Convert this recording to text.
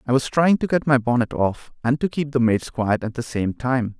I was trying to get my bonnet off and to keep the maids quiet at the same time.